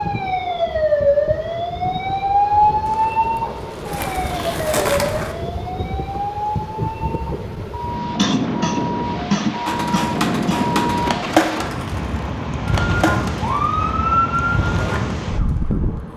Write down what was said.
(no speech)